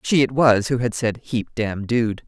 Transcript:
She it was who had said, "Heap damn dude."